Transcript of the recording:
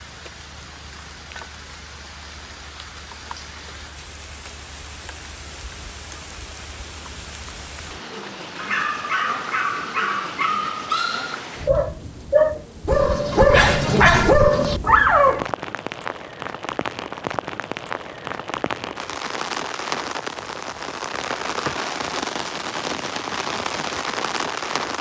(no speech)